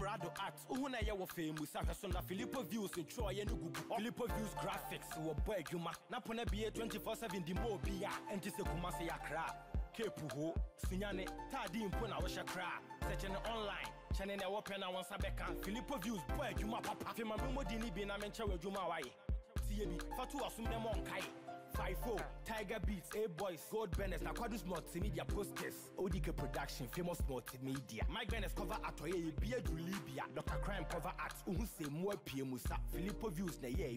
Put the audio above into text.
Prado Arts, Una Yawa famous, Akasona, Filippo Views, and Troy and Ugu, Filippo Views graphics, or boy, Yuma, Napona be a 24/7 the more beer, and just a Kumasi Akra, Kepuho, Sinyane, Tadi Impona Washakra, such an online. Channel open and once a beckan, Filippo Views, boy, Yuma Papa, Fima Mumodini be na mencha with Juma Wai. TB, Fatu assume them on Kai. 5-4, Tiger Beats, A-Boys, Gold Bennett, Aquadus Multimedia Posters, ODK Production, Famous Multimedia. Mike Bennett cover art, Bia Julibia, Dr. Crime cover art, Unse Mua Piemusa, Filippo Views,